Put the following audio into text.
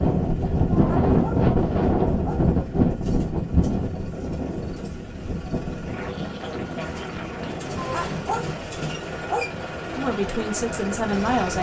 Between 6 and 7 miles.